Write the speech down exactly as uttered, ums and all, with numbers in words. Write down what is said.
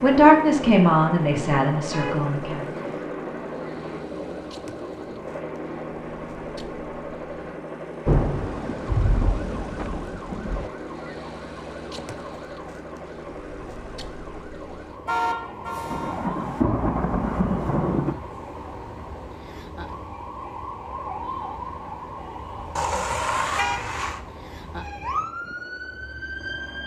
When darkness came on and they sat in a circle in the cabin,